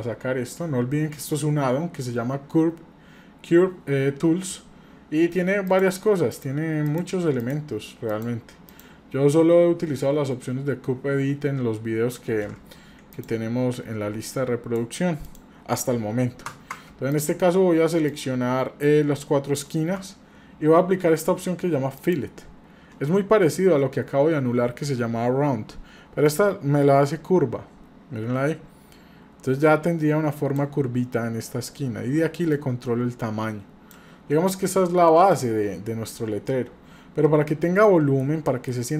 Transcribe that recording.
sacar esto. No olviden que esto es un add-on que se llama Curve Tools y tiene varias cosas, tiene muchos elementos realmente. Yo solo he utilizado las opciones de Curve Edit en los videos que tenemos en la lista de reproducción hasta el momento. Entonces en este caso voy a seleccionar las 4 esquinas y voy a aplicar esta opción que se llama Fillet. Es muy parecido a lo que acabo de anular que se llama Round, pero esta me la hace curva. Mirenla ahí. Entonces ya tendría una forma curvita en esta esquina y de aquí le controlo el tamaño. Digamos que esa es la base de nuestro letrero, pero para que tenga volumen, para que se sienta